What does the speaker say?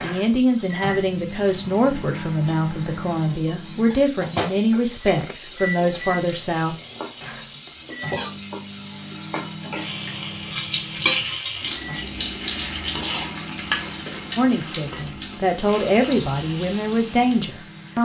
The Indians inhabiting the coast northward from the mouth of the Columbia were different in many respects from those farther south. Warning signal that told everybody when there was danger.